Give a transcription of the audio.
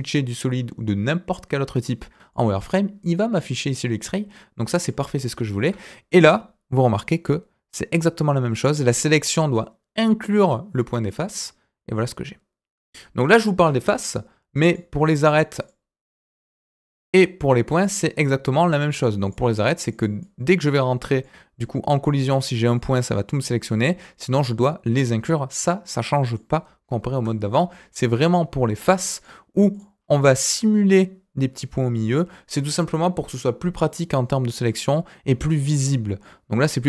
du solide ou de n'importe quel autre type en wireframe, il va m'afficher ici le X-Ray. Donc ça c'est parfait, c'est ce que je voulais. Et là, vous remarquez que c'est exactement la même chose. La sélection doit inclure le point des faces. Et voilà ce que j'ai. Donc là, je vous parle des faces, mais pour les arêtes et pour les points, c'est exactement la même chose. Donc pour les arêtes, c'est que dès que je vais rentrer du coup en collision, si j'ai un point, ça va tout me sélectionner. Sinon, je dois les inclure. Ça ne change pas comparé au mode d'avant. C'est vraiment pour les faces où on va simuler des petits points au milieu. C'est tout simplement pour que ce soit plus pratique en termes de sélection et plus visible. Donc là, c'est plus